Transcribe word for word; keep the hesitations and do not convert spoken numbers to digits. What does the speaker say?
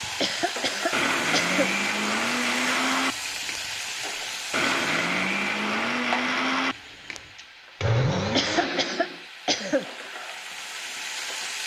(no speech)